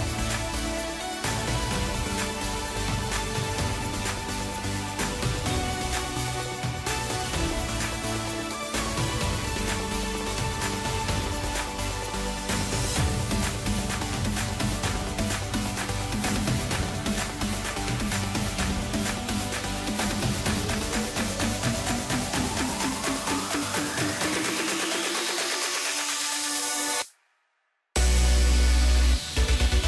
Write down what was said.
(no speech)